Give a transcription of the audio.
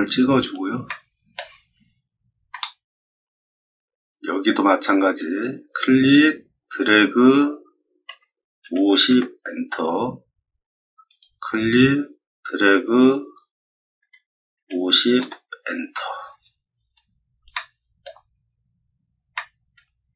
찍어주고요. 여기도 마찬가지 클릭, 드래그, 50 엔터, 클릭, 드래그, 50 엔터.